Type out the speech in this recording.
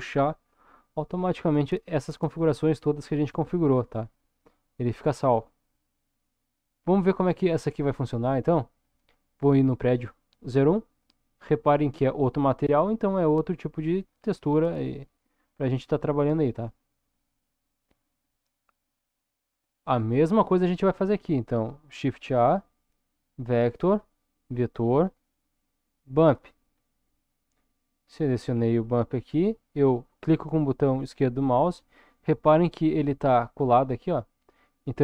puxar automaticamente essas configurações todas que a gente configurou, tá? Ele fica salvo. Vamos ver como é que essa aqui vai funcionar, então. Vou ir no prédio 01. Reparem que é outro material, então é outro tipo de textura pra gente estar trabalhando aí, tá? A mesma coisa a gente vai fazer aqui, então, Shift A, Vector, Vetor, Bump. Selecionei o Bump aqui, eu clico com o botão esquerdo do mouse, reparem que ele está colado aqui, ó.